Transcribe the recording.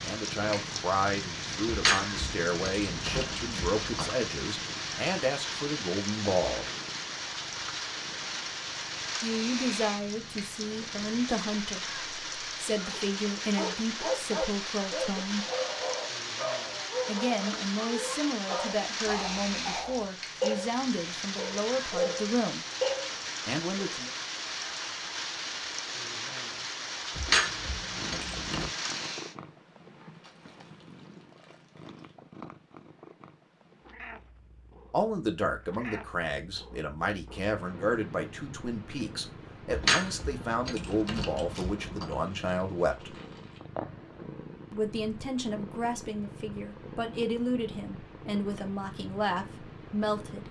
and the child cried and threw it upon the stairway and chipped and broke its edges and asked for the golden ball. "You desire to see Herne the Hunter," said the figure in a deep sepulchral tone. Again, a noise similar to that heard a moment before resounded from the lower part of the room. And when the all in the dark among the crags, in a mighty cavern guarded by 2 twin peaks, at last they found the golden ball for which the Dawnchild wept. With the intention of grasping the figure, but it eluded him, and with a mocking laugh, melted